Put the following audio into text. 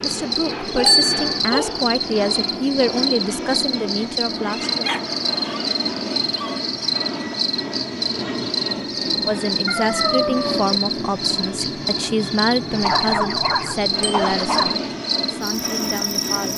Mr. Brooke, persisting as quietly as if he were only discussing the nature of last year, was an exasperating form of obstinacy. That she is married to my cousin, said Will Larrison, sauntering down the hall.